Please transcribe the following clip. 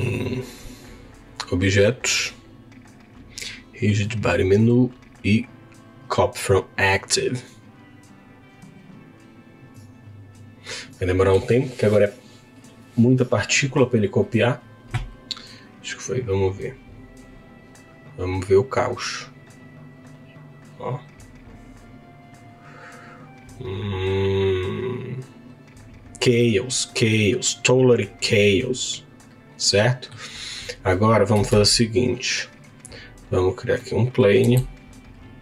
Objetos. Rigid body menu e copy from active. Vai demorar um tempo, porque agora é muita partícula para ele copiar. Acho que foi, vamos ver. Vamos ver o caos. Ó. Chaos, totally chaos. Certo? Agora vamos fazer o seguinte. Vamos criar aqui um plane.